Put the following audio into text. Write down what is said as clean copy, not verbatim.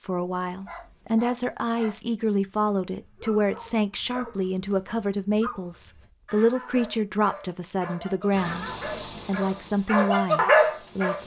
for a while, and as her eyes eagerly followed it to where it sank sharply into a covert of maples, the little creature dropped of a sudden to the ground, and like something wild lay